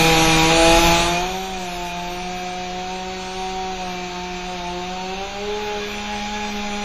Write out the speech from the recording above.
(no speech)